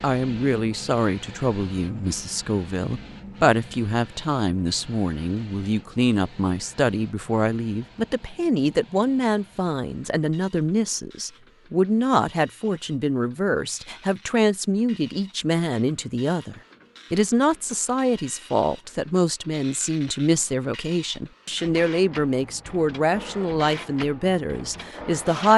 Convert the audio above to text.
I am really sorry to trouble you, Mrs. Scoville, but if you have time this morning, will you clean up my study before I leave? But the penny that one man finds and another misses would not, had fortune been reversed, have transmuted each man into the other. It is not society's fault that most men seem to miss their vocation, and their labor makes toward rational life and their betters is the high